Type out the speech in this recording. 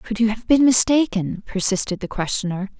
Could you have been mistaken? Persisted the questioner.